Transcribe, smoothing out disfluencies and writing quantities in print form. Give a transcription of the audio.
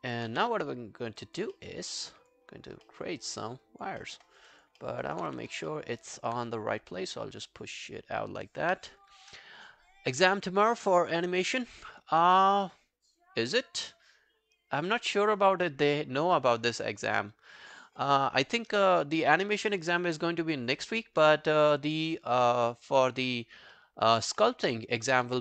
And now what I'm going to do is going to create some wires, but I want to make sure it's on the right place, so I'll just push it out like that. Exam tomorrow for animation. Is it? I'm not sure about it. They know about this exam. I think the animation exam is going to be next week, but for the sculpting exam will